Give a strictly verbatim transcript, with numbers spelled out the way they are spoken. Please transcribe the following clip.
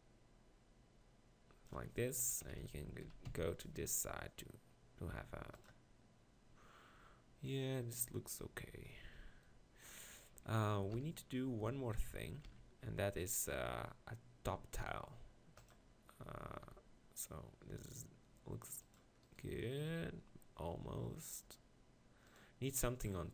like this, and you can go to this side to to have a. Yeah, this looks okay. Uh, we need to do one more thing, and that is uh, a top tile. Uh, so this is, looks good, almost. Need something on